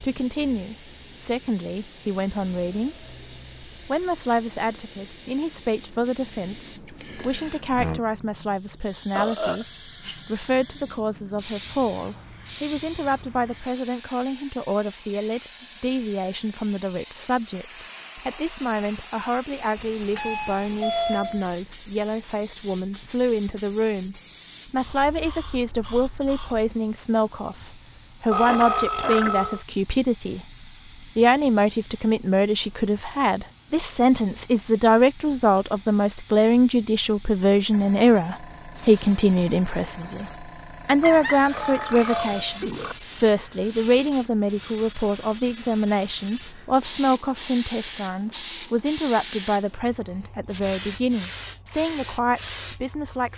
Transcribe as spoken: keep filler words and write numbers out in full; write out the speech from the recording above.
To continue, secondly, he went on reading, when Maslova's advocate, in his speech for the defence, wishing to characterise Maslova's personality, referred to the causes of her fall, he was interrupted by the President calling him to order for the alleged deviation from the direct subject. At this moment, a horribly ugly, little, bony, snub-nosed, yellow-faced woman flew into the room. Maslova is accused of wilfully poisoning Smelkoff, her one object being that of cupidity, the only motive to commit murder she could have had. This sentence is the direct result of the most glaring judicial perversion and error, he continued impressively, and there are grounds for its revocation. Firstly, the reading of the medical report of the examination of Smelkoff's intestines was interrupted by the President at the very beginning. Seeing the quiet, businesslike